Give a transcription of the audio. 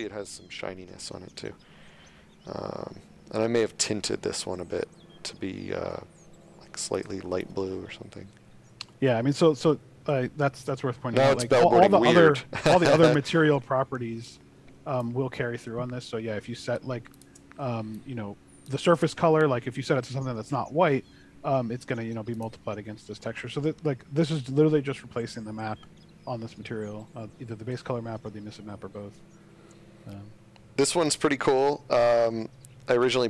It has some shininess on it too. And I may have tinted this one a bit to be like slightly light blue or something. Yeah, I mean, so that's worth pointing out. Like all the other material properties will carry through on this. So yeah, if you set like you know, the surface color, like if you set it to something that's not white, it's going to, you know, be multiplied against this texture. So that, like, this is literally just replacing the map on this material, either the base color map or the emissive map or both. This one's pretty cool. I originally